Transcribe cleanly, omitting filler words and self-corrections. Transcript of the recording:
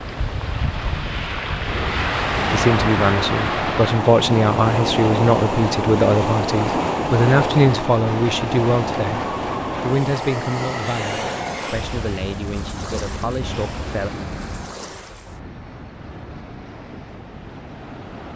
They seem to be vanishing, but unfortunately our art history was not repeated with the other parties. With an afternoon to follow, we should do well today. The wind has been coming up the valley. Question of a lady when she's with a polished up fella.